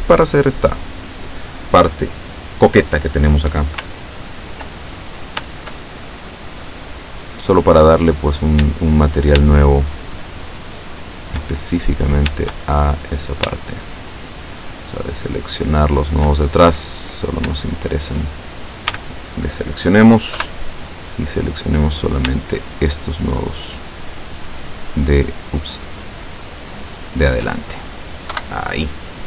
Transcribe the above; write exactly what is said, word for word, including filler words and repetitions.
para hacer esta parte coqueta que tenemos acá. Solo para darle pues un, un material nuevo específicamente a esa parte. O sea, de seleccionar los nodos detrás, solo nos interesan. Deseleccionemos y seleccionemos solamente estos nodos de, ups, de adelante. Ahí.